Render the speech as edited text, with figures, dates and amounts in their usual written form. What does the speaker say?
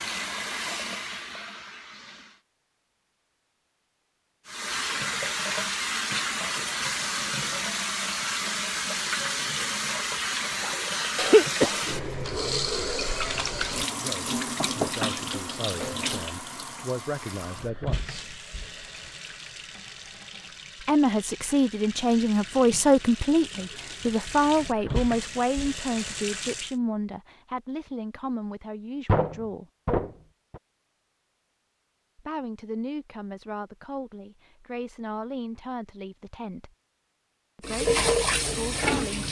Was recognised at once. Emma had succeeded in changing her voice so completely that the faraway, almost wailing tones of the Egyptian wonder had little in common with her usual drawl. Bowing to the newcomers rather coldly, Grace and Arlene turned to leave the tent. Grace called Arlene